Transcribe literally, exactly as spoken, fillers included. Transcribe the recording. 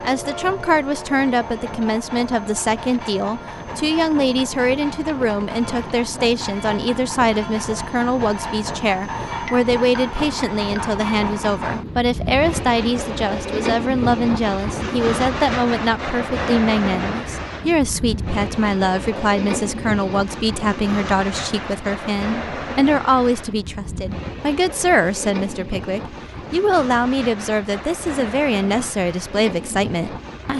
As the trump card was turned up at the commencement of the second deal, two young ladies hurried into the room and took their stations on either side of Missus Colonel Wugsby's chair, where they waited patiently until the hand was over. But if Aristides the Just was ever in love and jealous, he was at that moment not perfectly magnanimous. "You're a sweet pet, my love," replied Missus Colonel Wugsby, tapping her daughter's cheek with her fan, "and are always to be trusted." "My good sir," said Mister Pickwick, "you will allow me to observe that this is a very unnecessary display of excitement." "I